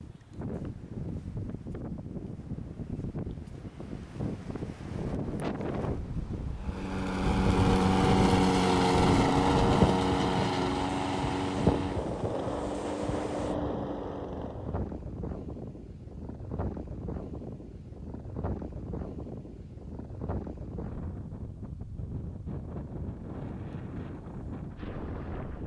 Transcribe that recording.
(no speech)